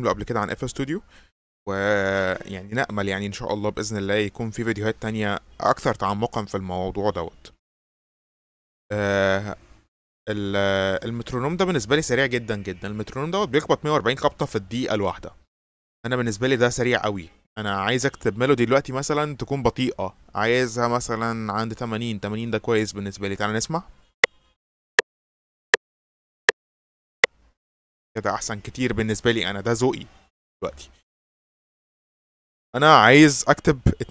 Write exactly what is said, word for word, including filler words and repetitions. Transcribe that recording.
قبل كده عن اف ستوديو، ويعني نأمل يعني ان شاء الله باذن الله يكون في فيديوهات تانية اكثر تعمقا في الموضوع دوت. آه المترونوم ده بالنسبه لي سريع جدا جدا. المترونوم دوت بيخبط مية وأربعين خبطه في الدقيقه الواحده. انا بالنسبه لي ده سريع قوي. انا عايز اكتب ميلودي دلوقتي مثلا تكون بطيئه، عايزها مثلا عند تمانين تمانين، ده كويس بالنسبه لي. تعالى نسمع كده، احسن كتير بالنسبه لي. انا ده ذوقي دلوقتي. انا عايز اكتب